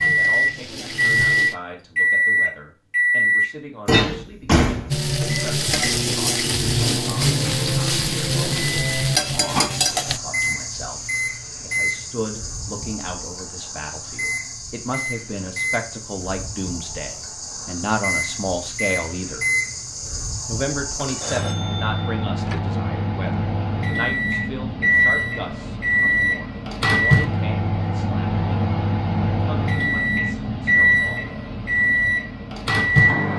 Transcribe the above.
We had all taken a turn outside to look at the weather, and were sitting on our sleeping stood looking out over this battlefield. It must have been a spectacle like doomsday, and not on a small scale either. November 27th did not bring us the desired weather. The night was filled with sharp gusts from the north. The morning came and slapped me, like a ton of snowfall.